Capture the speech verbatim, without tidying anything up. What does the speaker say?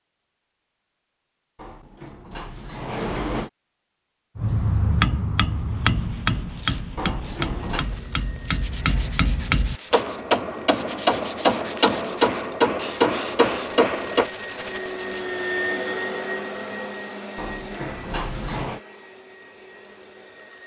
(no speech)